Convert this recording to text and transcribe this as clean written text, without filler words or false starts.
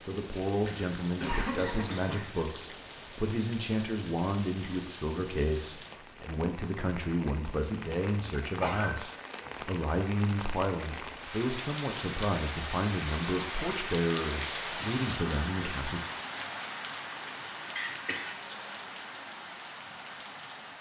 For the poor old gentleman picked up his magic books, put his enchanter's wand into its silver case, and went to the country one pleasant day in search of a house. Arriving in the twilight, they were somewhat surprised to find a number of torch-bearers waiting for them in the castle.